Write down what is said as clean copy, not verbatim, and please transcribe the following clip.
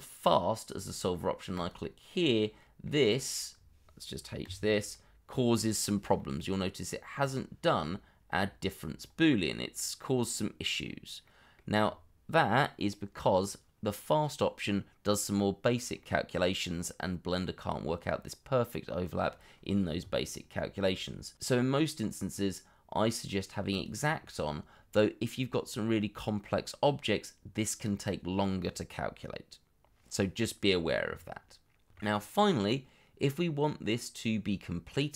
fast as the solver option and I click here, this, let's just H this, causes some problems. You'll notice it hasn't done our difference boolean. It's caused some issues. Now that is because the fast option does some more basic calculations and Blender can't work out this perfect overlap in those basic calculations. So in most instances, I suggest having exact on, though if you've got some really complex objects, this can take longer to calculate. So just be aware of that. Now finally, if we want this to be complete